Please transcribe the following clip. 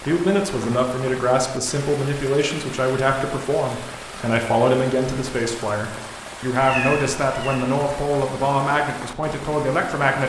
A few minutes was enough for me to grasp the simple manipulations which I would have to perform, and I followed him again to the space flyer. You have noticed that when the north pole of the bar magnet was pointed toward the electromagnet,